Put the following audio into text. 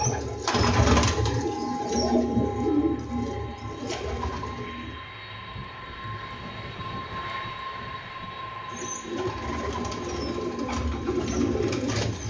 (no speech)